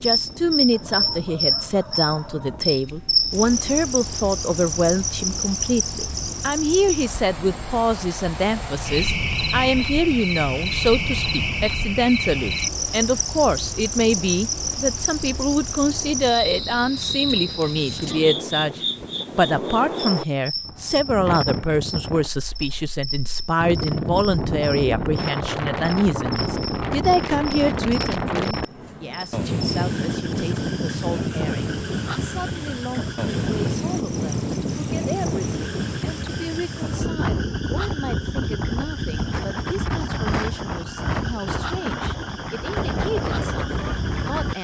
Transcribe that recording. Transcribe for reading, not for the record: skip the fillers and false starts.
Just 2 minutes after he had sat down to the table, one terrible thought overwhelmed him completely. "I'm here," he said with pauses and emphasis. "I am here, you know, so to speak, accidentally. And of course, it may be that some people would consider it unseemly for me to be at such..." But apart from her, several other persons were suspicious and inspired involuntary apprehension and uneasiness. "Did I come here to eat and drink?" he asked himself as he tasted the salt herring, and suddenly longed to embrace all of them, to forget everything, and to be reconciled. One might think it nothing, but this transformation was somehow strange. It indicated something, not